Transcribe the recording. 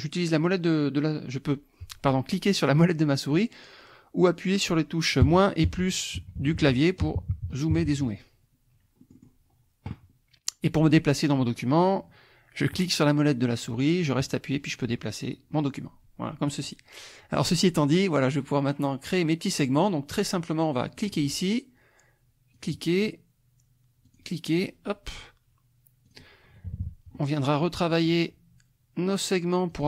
j'utilise la molette je peux cliquer sur la molette de ma souris ou appuyer sur les touches moins et plus du clavier pour zoomer, dézoomer. Et pour me déplacer dans mon document, je clique sur la molette de la souris, je reste appuyé, puis je peux déplacer mon document. Voilà, comme ceci. Alors ceci étant dit, voilà, je vais pouvoir maintenant créer mes petits segments. Donc très simplement, on va cliquer ici, cliquer, hop. On viendra retravailler nos segments pour